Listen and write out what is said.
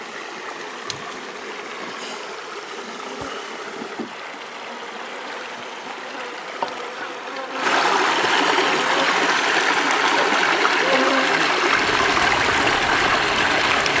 (no speech)